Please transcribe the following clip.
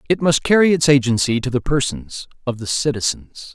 It must carry its agency to the persons of the citizens.